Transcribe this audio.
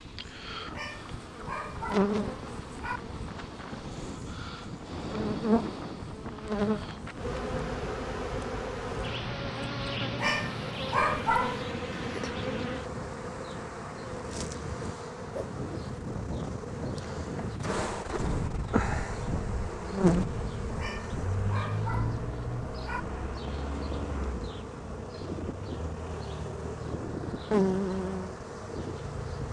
(no speech)